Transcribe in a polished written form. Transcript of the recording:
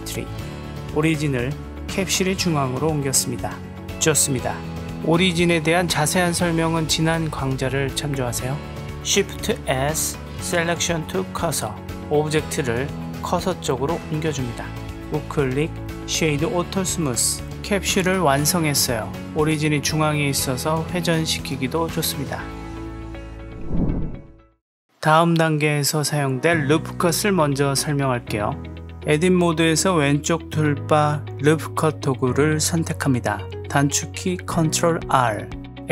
트리. 오리진을 캡슐의 중앙으로 옮겼습니다. 좋습니다. 오리진에 대한 자세한 설명은 지난 강좌를 참조하세요. Shift S Selection to Cursor. 오브젝트를 커서 쪽으로 옮겨줍니다. 우클릭 Shade Auto Smooth. 캡슐을 완성했어요. 오리진이 중앙에 있어서 회전시키기도 좋습니다. 다음 단계에서 사용될 루프컷을 먼저 설명할게요. 에딧 모드에서 왼쪽 툴바 루프컷 도구를 선택합니다. 단축키 Ctrl R.